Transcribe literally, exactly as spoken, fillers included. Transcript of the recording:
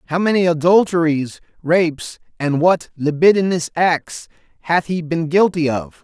How many adulteries, rapes, and what libidinous acts hath he been guilty of?